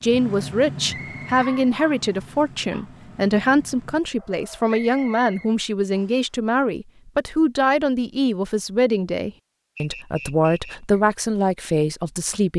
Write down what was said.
Jane was rich, having inherited a fortune and a handsome country place from a young man whom she was engaged to marry, but who died on the eve of his wedding day. Athwart the waxen-like face of the sleeping